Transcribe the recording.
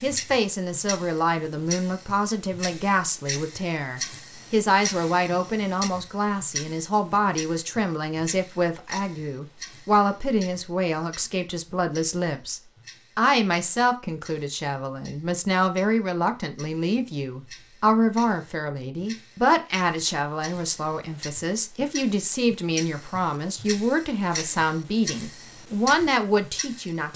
His face in the silvery light of the moon looked positively ghastly with terror. His eyes were wide open and almost glassy, and his whole body was trembling as if with ague, while a piteous wail escaped his bloodless lips. "I myself," concluded Chauvelin, "must now very reluctantly leave you. Au revoir, fair lady. But," added Chauvelin, with slow emphasis, "if you deceived me in your promise, you were to have a sound beating, one that would teach you not